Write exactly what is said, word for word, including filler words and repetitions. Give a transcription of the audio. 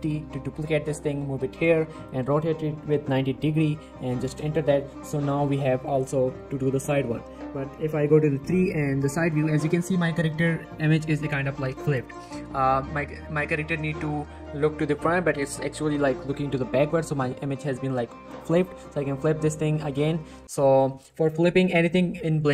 to duplicate this thing, move it here and rotate it with ninety degree and just enter that. So now we have also to do the side one. But if I go to the three and the side view, as you can see, my character image is kind of like flipped. Uh, my, my character need to look to the front, but it's actually like looking to the backward, so my image has been like flipped. So I can flip this thing again. So for flipping anything in Blender